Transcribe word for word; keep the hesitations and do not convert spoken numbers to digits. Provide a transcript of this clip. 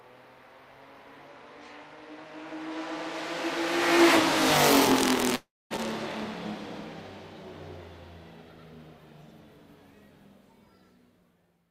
(no speech)